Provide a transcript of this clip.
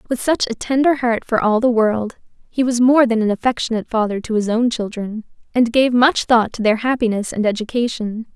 With such a tender heart for all the world, he was more than an affectionate father to his own children, and gave much thought to their happiness and education.